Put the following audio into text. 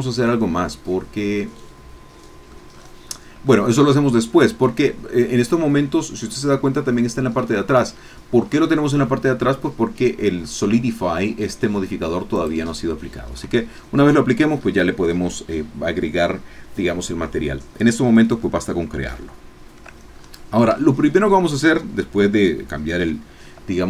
Vamos a hacer algo más porque, bueno, eso lo hacemos después, porque en estos momentos, si usted se da cuenta, también está en la parte de atrás. ¿Por qué lo tenemos en la parte de atrás? Pues porque el Solidify, este modificador, todavía no ha sido aplicado. Así que una vez lo apliquemos, pues ya le podemos agregar, digamos, el material. En estos momentos, pues basta con crearlo. Ahora, lo primero que vamos a hacer, después de cambiar el, digamos,